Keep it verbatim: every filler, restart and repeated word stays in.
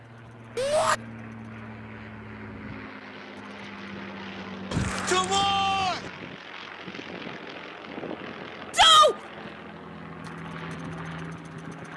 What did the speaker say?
Two more! Two!